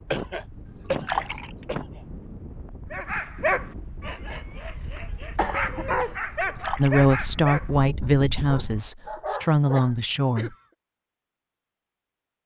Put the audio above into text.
The row of stark white village houses strung along the shore.